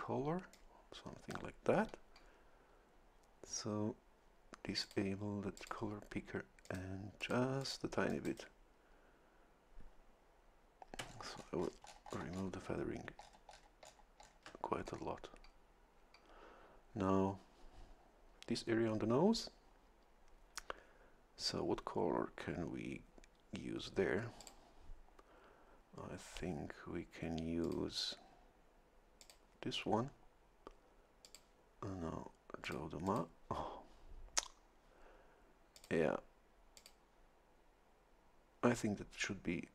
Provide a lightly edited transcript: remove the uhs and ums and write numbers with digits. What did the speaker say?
color, something like that. So disable the color picker and just a tiny bit. So I will remove the feathering quite a lot. Now this area on the nose. So what color can we use there? I think we can use this one. Now draw them up. Oh. Yeah, I think that should be